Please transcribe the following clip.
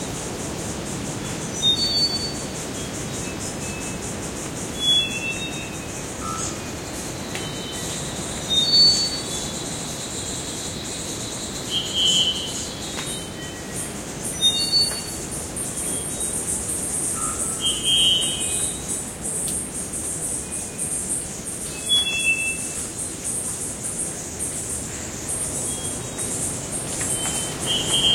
(no speech)